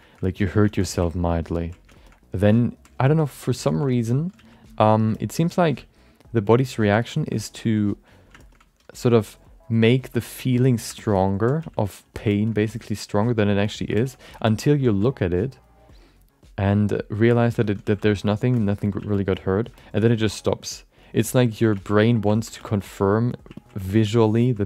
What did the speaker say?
like you hurt yourself mildly, then I don't know, for some reason, it seems like the body's reaction is to sort of make the feeling stronger of pain, basically stronger than it actually is, until you look at it and realize that there's nothing really got hurt, and then it just stops. It's like your brain wants to confirm visually the